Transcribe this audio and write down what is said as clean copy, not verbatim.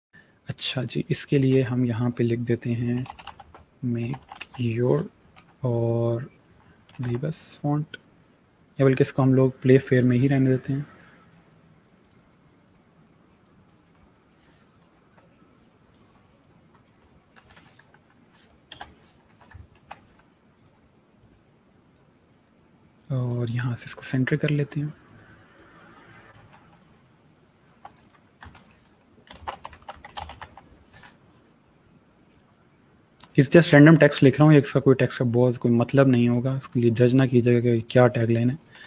अच्छा जी, इसके लिए हम यहाँ पे लिख देते हैं मेक योर और रिबस फॉन्ट, या बल्कि इसको हम लोग प्ले फेयर में ही रहने देते हैं। और यहाँ से इसको सेंटर कर लेते हैं। इस जस्ट रैंडम टेक्स्ट लिख रहा हूँ, इसका कोई टेक्स्ट का बहुत कोई मतलब नहीं होगा, इसके लिए जज ना कीजिएगा कि क्या टैगलाइन है।